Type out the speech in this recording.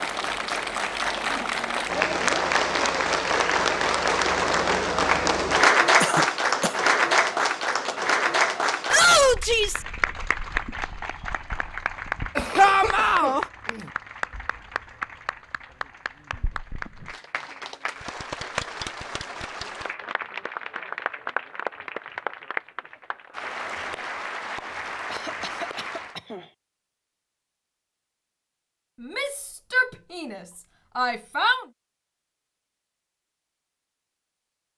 Oh, jeez! Come on! Mr. Penis, I found